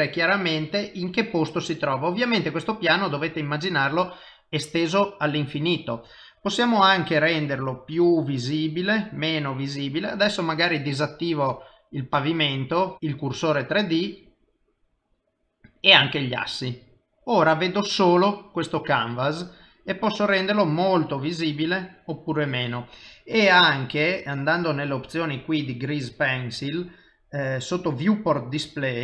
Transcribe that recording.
chiaramente in che posto si trova. Ovviamente questo piano dovete immaginarlo esteso all'infinito. Possiamo anche renderlo più visibile, meno visibile. Adesso magari disattivo il pavimento, il cursore 3D e anche gli assi. Ora vedo solo questo canvas e posso renderlo molto visibile oppure meno. E anche andando nelle opzioni qui di Grease Pencil, sotto Viewport Display,